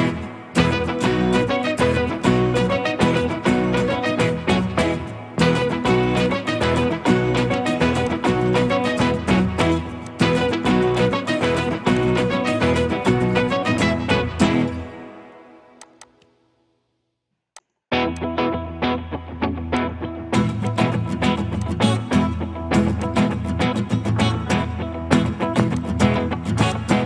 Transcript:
(no speech)